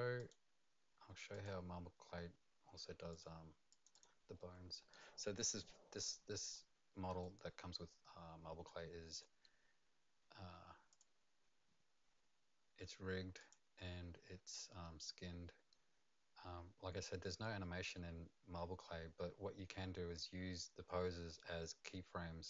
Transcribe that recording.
I'll show you how marble clay also does the bones. So this is this model that comes with marble clay is it's rigged and it's skinned. Like I said, there's no animation in marble clay, but what you can do is use the poses as keyframes